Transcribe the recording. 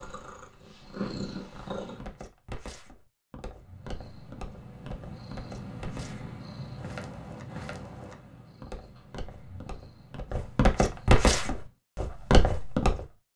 (no speech)